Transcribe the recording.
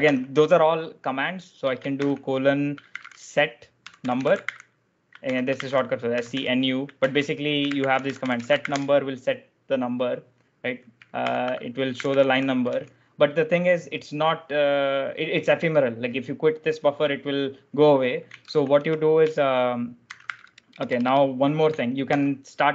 Again, those are all commands, so I can do :set number, and this is shortcut for SCNU. But basically, you have this command: set number will set the number, right? It will show the line number. But the thing is, it's not, it's ephemeral. Like if you quit this buffer, it will go away. So what you do is, okay, now one more thing, you can start